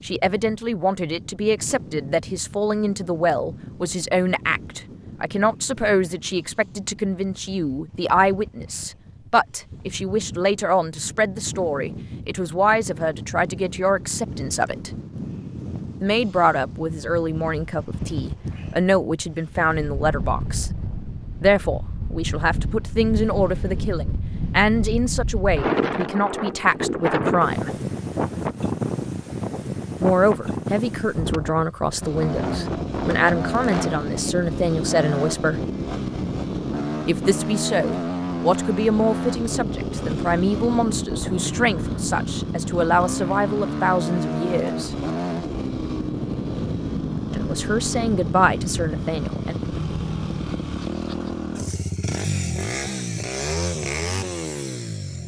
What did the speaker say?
She evidently wanted it to be accepted that his falling into the well was his own act. I cannot suppose that she expected to convince you, the eyewitness. But if she wished later on to spread the story, it was wise of her to try to get your acceptance of it. The maid brought up with his early morning cup of tea a note which had been found in the letterbox. Therefore, we shall have to put things in order for the killing, and in such a way that we cannot be taxed with a crime. Moreover, heavy curtains were drawn across the windows. When Adam commented on this, Sir Nathaniel said in a whisper, "If this be so, what could be a more fitting subject than primeval monsters whose strength was such as to allow a survival of thousands of years?" And it was her saying goodbye to Sir Nathaniel and